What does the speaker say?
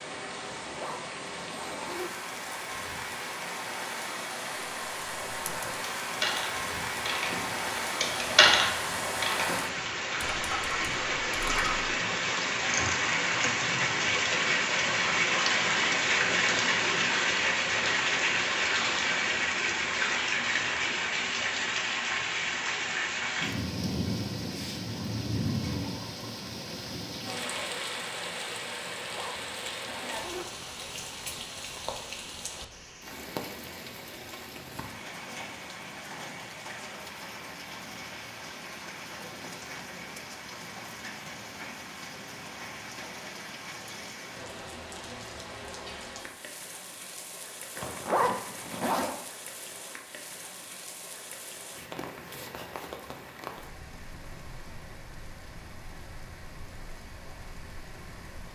(no speech)